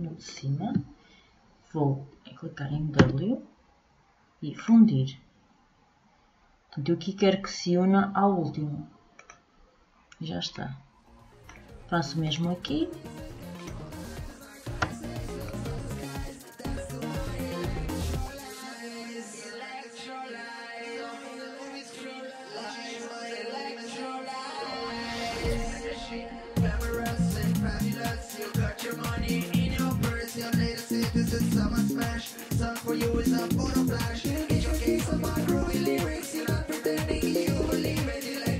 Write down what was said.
no de cima, vou clicar em W e fundir. Portanto, eu aqui quero que se una ao último. Já está. Faço o mesmo aqui.